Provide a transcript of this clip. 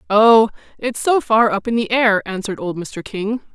"Oh, it's so far up in the air," answered old Mr. King.